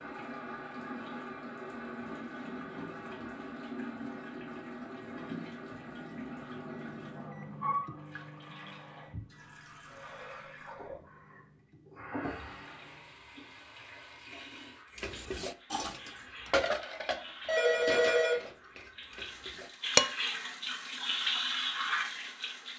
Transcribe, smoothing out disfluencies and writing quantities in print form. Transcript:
(no speech)